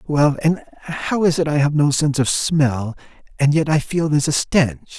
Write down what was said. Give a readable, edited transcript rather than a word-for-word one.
Well, and how is it I have no sense of smell, and yet I feel there's a stench?